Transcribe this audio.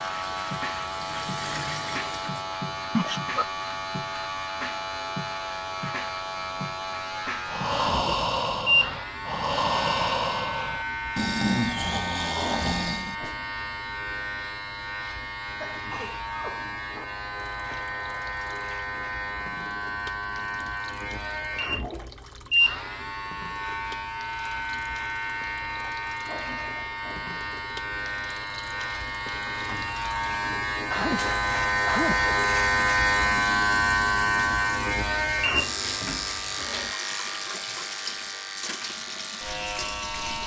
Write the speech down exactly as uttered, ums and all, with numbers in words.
(no speech)